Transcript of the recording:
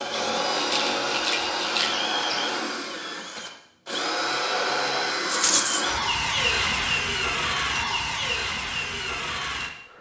(no speech)